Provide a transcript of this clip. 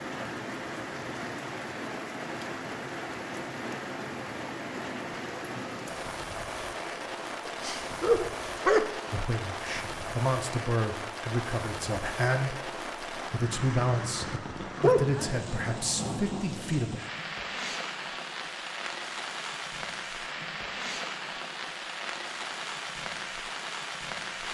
The monster bird had recovered its own hand. With its new balance, lifted its head perhaps 50 feet above.